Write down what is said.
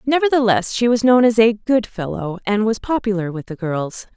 Nevertheless, she was known as a good fellow and was popular with the girls.